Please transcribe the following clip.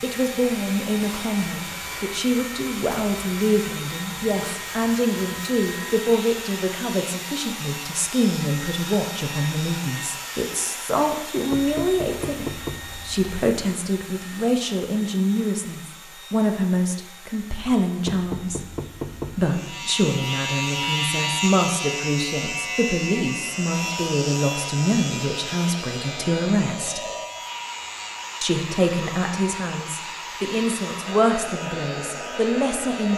It was borne in upon her that she would do well to leave London, yes, and England too, before Victor recovered sufficiently to scheme and put a watch upon her movements. "It's so humiliating," she protested with racial ingenuousness, one of her most compelling charms. "But surely, Madame the Princess must appreciate the police might be at a loss to know which housebreaker to arrest." She had taken at his hands the insults worse than blows, the lesser